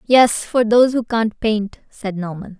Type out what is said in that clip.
Yes, for those who can't paint, said Norman.